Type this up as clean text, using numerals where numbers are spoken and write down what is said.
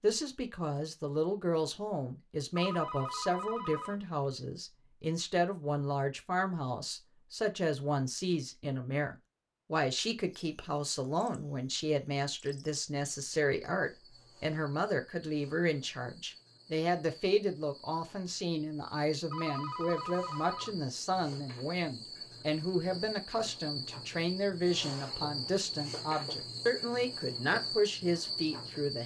This is because the little girl's home is made up of several different houses instead of one large farmhouse, such as one sees in America. Why, she could keep house alone when she had mastered this necessary art, and her mother could leave her in charge. They had the faded look often seen in the eyes of men who have lived much in the sun and wind, and who have been accustomed to train their vision upon distant objects. Certainly could not push his feet through the